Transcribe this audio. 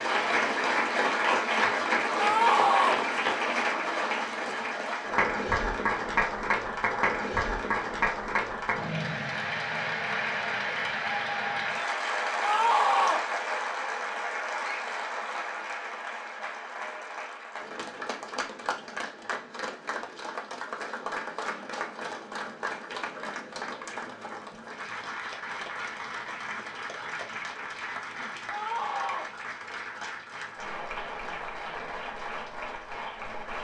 (no speech)